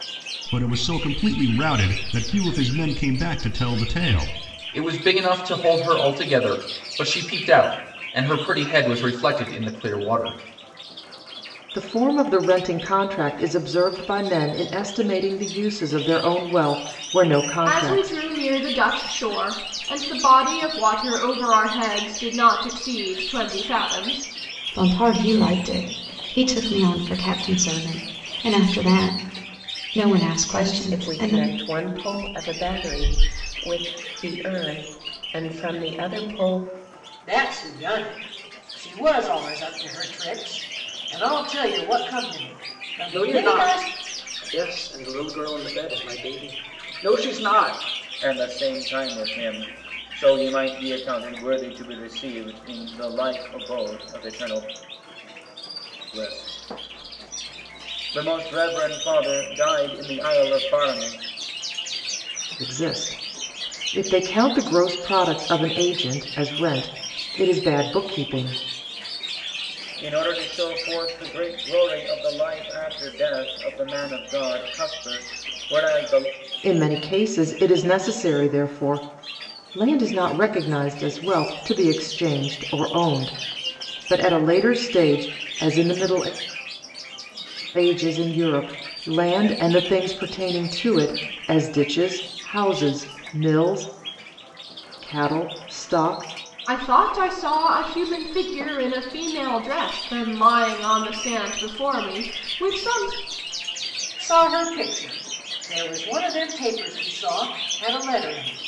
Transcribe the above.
but it was so completely routed that few of his men came back to tell the tale. It was big enough to hold her altogether, but she peeped out, and her pretty head was reflected in the clear water. The form of the renting contract is observed by men in estimating the uses of their own wealth where no contract. As we drew near the Dutch shore, and the body of water over our heads did not exceed 20 fathoms. Bompard, he liked it. He took me on for captain servant, and after that, no one asked questions. If we connect one pole of a battery with the earth, and from the other pole... That's who done it. She was always up to her tricks. And I'll tell you what company. No, you're not. Yes, and the little girl in the bed is my baby. No, she's not. And the same time with him. So he might be accounted worthy to be received in the life abode of eternal bliss. The most reverend father died in the Isle of Farne. Exist. If they count the gross product of an agent as rent, it is bad bookkeeping. In order to show forth the great glory of the life after death of the man of God, Cuthbert, whereas in many cases it is necessary, therefore, land is not recognized as wealth to be exchanged or owned, but at a later stage, as in the Middle Ages in Europe, land and the things pertaining to it, as ditches, houses, mills, cattle, stock. I thought I saw a human figure in a female dress then lying on the sand before me, with some... Saw her picture. There was one of them papers we saw, had a letter in it.